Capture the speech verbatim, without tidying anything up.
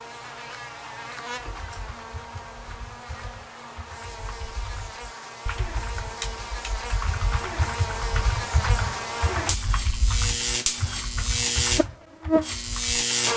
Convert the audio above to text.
(no speech)